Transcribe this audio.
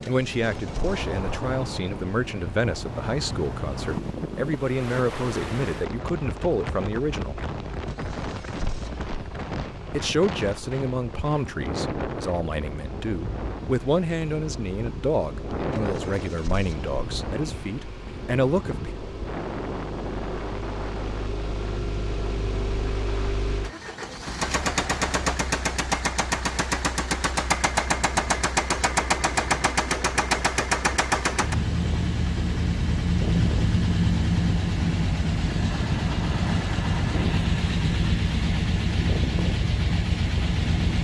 And when she acted Portia in the trial scene of The Merchant of Venice at the high school concert, everybody in Mariposa admitted that you couldn't have pulled it from the original. It showed Jeff sitting among palm trees, as all mining men do, with one hand on his knee and a dog, one of those regular mining dogs, at his feet, and a look of me.